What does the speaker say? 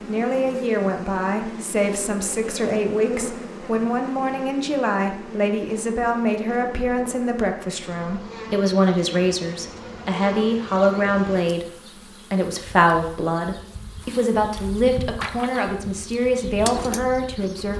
Nearly a year went by, save some 6 or 8 weeks, when one morning in July, Lady Isabel made her appearance in the breakfast room. It was one of his razors, a heavy, hollow-ground blade, and it was foul of blood. It was about to lift a corner of its mysterious veil for her to observe